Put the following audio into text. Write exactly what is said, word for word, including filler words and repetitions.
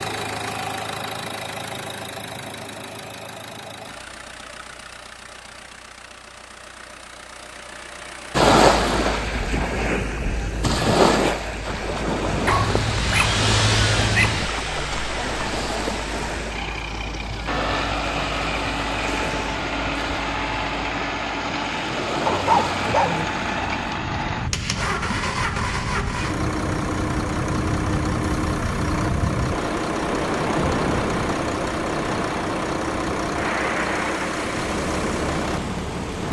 (no speech)